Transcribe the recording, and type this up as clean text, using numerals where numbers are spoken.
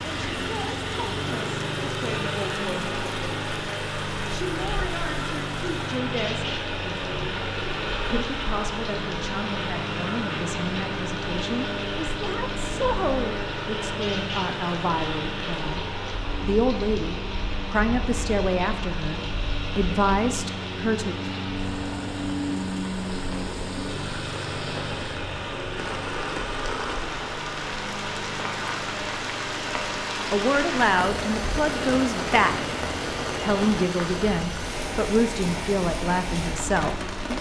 Could it be possible that the charm in that morning of this midnight visitation? Is that so? Exclaimed Aunt Elvira. The old lady, crying up the stairway after her, advised her to... A word aloud, and the plug goes back. Helen giggled again, but Ruth didn't feel like laughing herself.